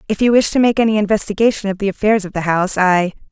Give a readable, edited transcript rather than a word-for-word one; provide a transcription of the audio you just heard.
If you wish to make any investigation of the affairs of the house, I